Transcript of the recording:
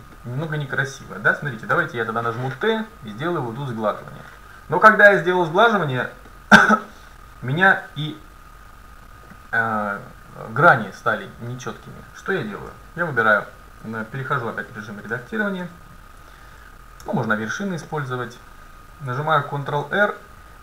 немного некрасиво, да? Смотрите, давайте я тогда нажму Т и сделаю вот тут сглаживание. Но когда я сделал сглаживание, у меня и грани стали нечеткими. Что я делаю? Я выбираю, перехожу опять в режим редактирования. Ну, можно вершины использовать. Нажимаю Ctrl-R